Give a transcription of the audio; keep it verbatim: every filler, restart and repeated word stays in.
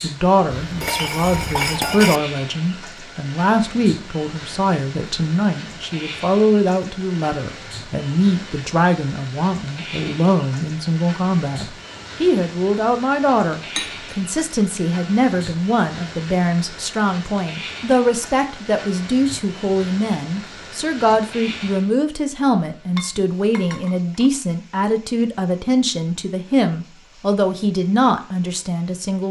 His daughter, Sir Rodfrey, was heard our legend, and last week told her sire that tonight she would follow it out to the letter and meet the Dragon of Wantley alone in single combat. He had ruled out my daughter. Consistency had never been one of the Baron's strong points. Though respect that was due to holy men, Sir Godfrey removed his helmet and stood waiting in a decent attitude of attention to the hymn, although he did not understand a single